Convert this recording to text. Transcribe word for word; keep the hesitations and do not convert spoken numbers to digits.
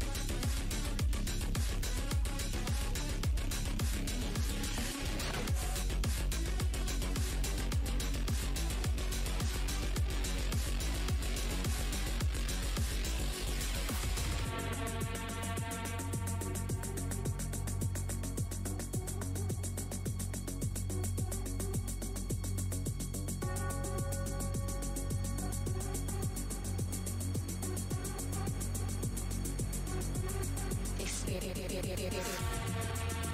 Experience.